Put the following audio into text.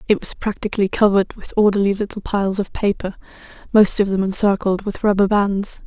It was practically covered with orderly little piles of paper, most of them encircled with rubber bands.